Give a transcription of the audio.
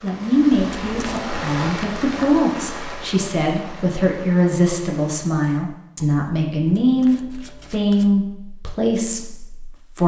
"Let me make you a present of the gloves," she said, with her irresistible smile. "Not make a name, fame, place for